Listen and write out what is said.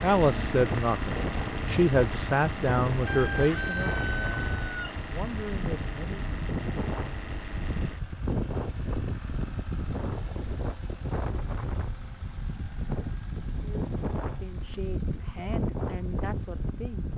Alice said nothing. She had sat down with her face in her hands, wondering if any... Since she had, and that's what the thing.